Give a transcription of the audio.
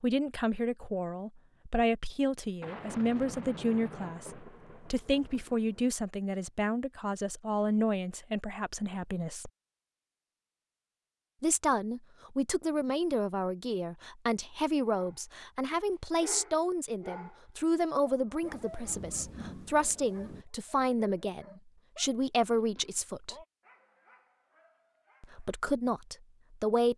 We didn't come here to quarrel, but I appeal to you, as members of the junior class, to think before you do something that is bound to cause us all annoyance and perhaps unhappiness." This done, we took the remainder of our gear and heavy robes, and having placed stones in them, threw them over the brink of the precipice, thrusting to find them again, should we ever reach its foot. But could not. The way